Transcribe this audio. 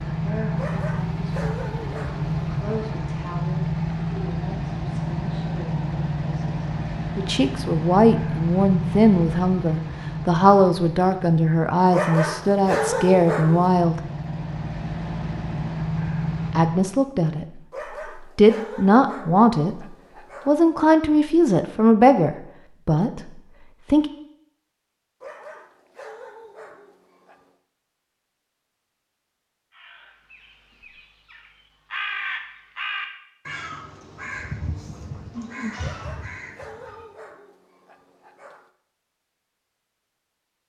Her cheeks were white and worn thin with hunger. The hollows were dark under her eyes, and they stood out scared and wild. Agnes looked at it, did not want it, was inclined to refuse it from a beggar, but thinking